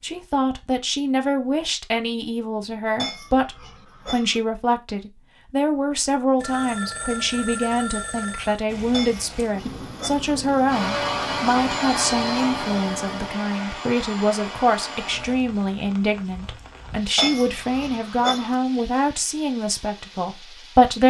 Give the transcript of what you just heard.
She thought that she never wished any evil to her, but when she reflected, there were several times when she began to think that a wounded spirit, such as her own, might have some influence of the kind. Rita was of course extremely indignant, and she would fain have gone home without seeing the spectacle, but there